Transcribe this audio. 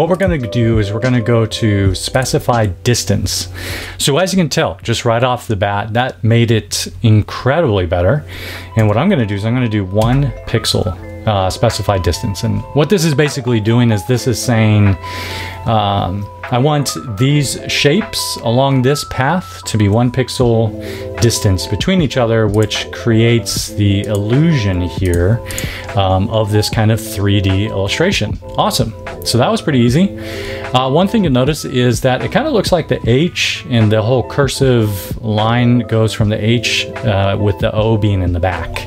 What we're going to do is we're going to go to specified distance. So as you can tell, just right off the bat, that made it incredibly better. And what I'm going to do is I'm going to do 1 pixel specified distance. And what this is basically doing is this is saying I want these shapes along this path to be 1 pixel distance between each other, which creates the illusion here of this kind of 3D illustration. Awesome. So that was pretty easy. One thing you'll notice is that it kind of looks like the H and the whole cursive line goes from the H with the O being in the back.